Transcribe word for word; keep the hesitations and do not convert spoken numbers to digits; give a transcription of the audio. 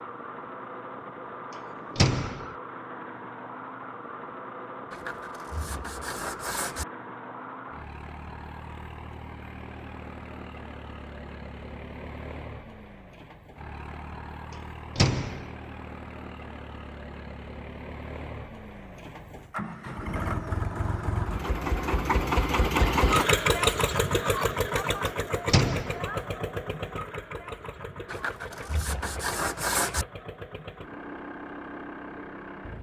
(no speech)